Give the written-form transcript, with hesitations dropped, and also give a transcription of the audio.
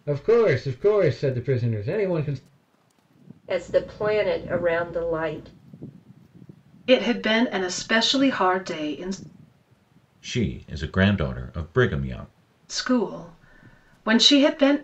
Of course, said the prisoners. Anyone can... As the planet around the light. It had been an especially hard day in... She is a granddaughter of Brigham Young. School. When she had been...